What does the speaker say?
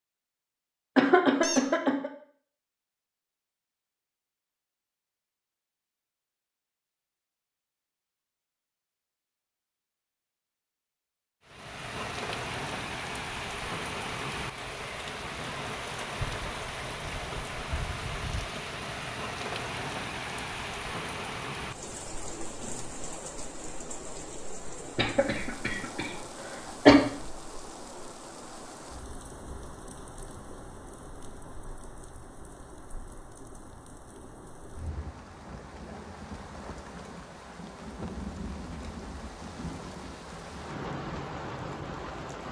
(no speech)